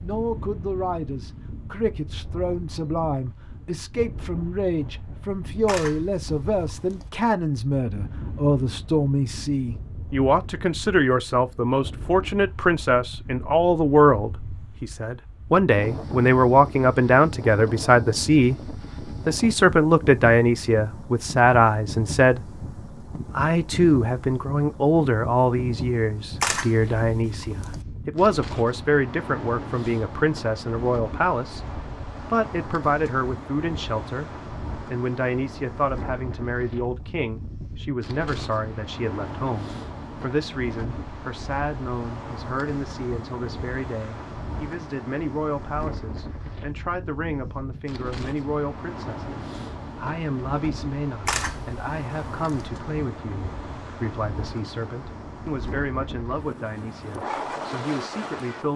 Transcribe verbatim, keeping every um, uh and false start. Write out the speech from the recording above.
nor could the riders, crickets thrown sublime, escape from rage, from fury less averse than cannon's murder o'er the stormy sea. You ought to consider yourself the most fortunate princess in all the world, he said. One day, when they were walking up and down together beside the sea, the sea serpent looked at Dionysia with sad eyes and said, I too have been growing older all these years, dear Dionysia. It was, of course, very different work from being a princess in a royal palace, but it provided her with food and shelter, and when Dionysia thought of having to marry the old king, she was never sorry that she had left home. For this reason, her sad moan was heard in the sea until this very day. He visited many royal palaces, and tried the ring upon the finger of many royal princesses. I am Labismena, and I have come to play with you, replied the sea serpent. He was very much in love with Dionysia, so he was secretly filled